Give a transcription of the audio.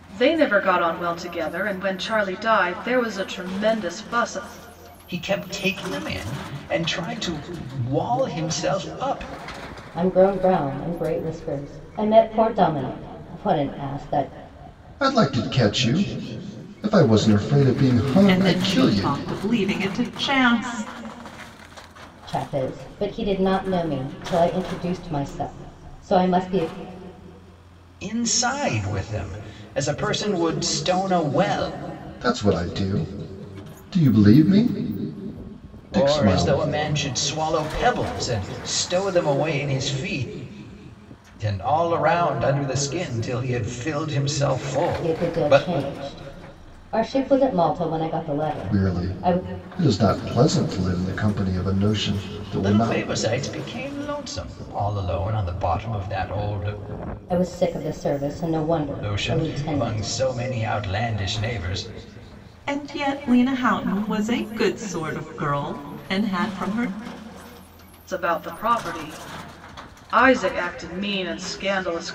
They never got on well together, and when Charlie died, there was a tremendous fuss. He kept taking them in and trying to wall himself up. I'm grown brown in great whispers. I met poor Dominic. What an ass that... I'd like to catch you. If I wasn't afraid of being hung, I'd kill you. And then he talked of leaving it to chance. Chavez, but he did not know me till I introduced myself. So I must be inside with him, as a person would stone a well. That's what I do. Do you believe me? Dick smiled. As though a man should swallow pebbles and stow them away in his feet, and all around under the skin till he had filled himself full. A good deal changed. Our ship was at Malta when I got the letter. Really? It is not pleasant to live in the company of a notion that will not... The Favosites became lonesome, all alone on the bottom of that old... I was sick of the service, and no wonder. Ocean, among so many outlandish neighbors. And yet Lena Houghton was a good sort of girl, and had from her... It's about the property. Isaac acted mean and scandalous.